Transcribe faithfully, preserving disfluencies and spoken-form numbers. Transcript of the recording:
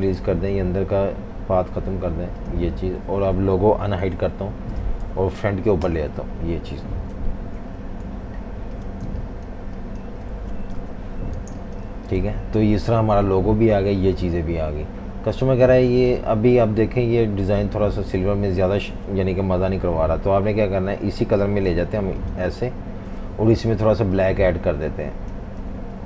Release कर दें, ये अंदर का पाथ ख़त्म कर दें ये चीज़, और अब लोगो अनहाइड करता हूँ और फ्रंट के ऊपर ले आता हूँ ये चीज़। ठीक है, तो इस तरह हमारा लोगो भी आ गया, ये चीज़ें भी आ गई। कस्टमर कह रहा है ये अभी आप देखें ये डिज़ाइन थोड़ा सा सिल्वर में ज़्यादा यानी कि मज़ा नहीं करवा रहा, तो आपने क्या करना है इसी कलर में ले जाते हैं हम ऐसे, और इसमें थोड़ा सा ब्लैक ऐड कर देते हैं।